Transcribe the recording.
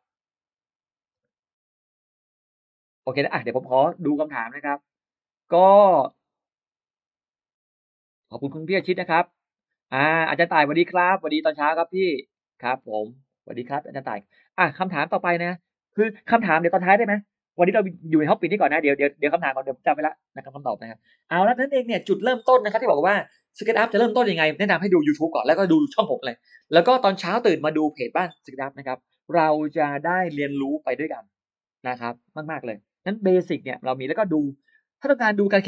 โอเคนะเดี๋ยวผมขอดูคำถามนะครับก็ขอบคุณคุณพี่อาชิตนะครับอาจารย์ต่ายสวัสดีครับสวัสดีตอนเช้าครับพี่ครับผมสวัสดีครับอาจารย์ต่ายคำถามต่อไปนะคือคำถามเดี๋ยวตอนท้ายได้ไหมวันนี้เราอยู่ในท็อปิกนี้ก่อนนะเดี๋ยวคำถามก่อนเดี๋ยวจำไว้ละนะครับคำตอบนะครับเอาแล้วนั่นเองเนี่ยจุดเริ่มต้นนะครับที่บอกว่าScale Upจะเริ่มต้นยังไงแนะนำให้ดู YouTube ก่อนแล้วก็ดูช่องผมเลยแล้วก็ตอนเช้าตื่นมาดูเพจบ้าน Scale Up นะครับเราจะได้เรียนรู้ไปด้วยกันนะครับมากๆเลยนั้นเบสิกเนี่ยเรามีแล้วก็ดูถ้าต้องการดูการ